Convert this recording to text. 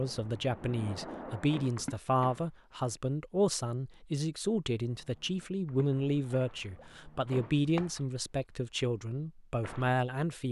of the Japanese, obedience to father, husband or son is exalted into the chiefly womanly virtue, but the obedience and respect of children, both male and female,